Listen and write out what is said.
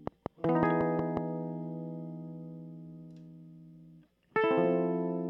(no speech)